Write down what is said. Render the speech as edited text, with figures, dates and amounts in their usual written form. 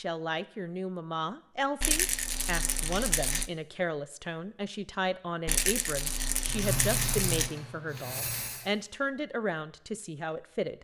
Shall like your new mama, Elsie? Asked one of them in a careless tone as she tied on an apron she had just been making for her doll and turned it around to see how it fitted.